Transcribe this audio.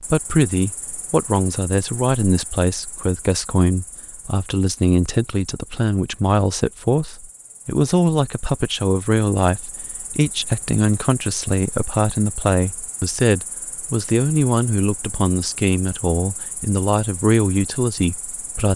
But prithee, what wrongs are there to right in this place? Quoth Gascoyne, after listening intently to the plan which Myles set forth. It was all like a puppet show of real life, each acting unconsciously a part in the play. Cedd was the only one who looked upon the scheme at all in the light of real utility, but I